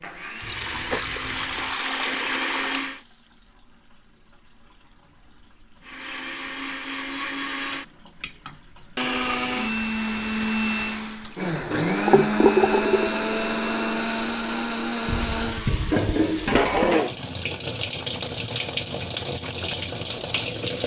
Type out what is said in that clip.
(no speech)